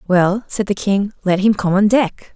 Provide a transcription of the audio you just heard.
"Well," said the king, "let him come on deck."